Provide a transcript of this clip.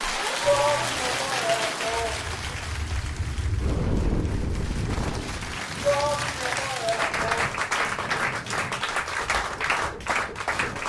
(no speech)